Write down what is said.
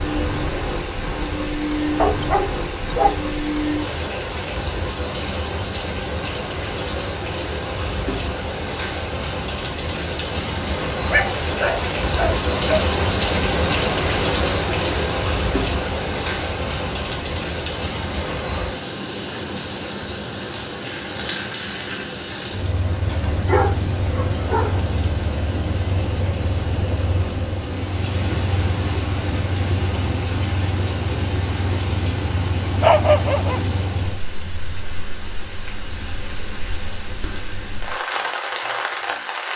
(no speech)